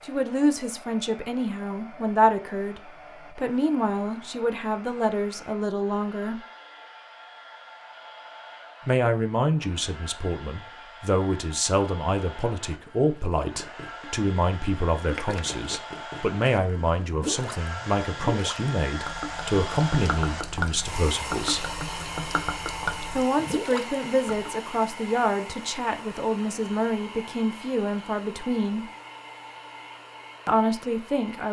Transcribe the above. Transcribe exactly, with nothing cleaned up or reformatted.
She would lose his friendship anyhow when that occurred, but meanwhile she would have the letters a little longer. "May I remind you," said Miss Portman, "though it is seldom either politic or polite to remind people of their promises, but may I remind you of something like a promise you made to accompany me to Mister Percival's?" Her once frequent visits across the yard to chat with old Missus Murray became few and far between. I honestly think I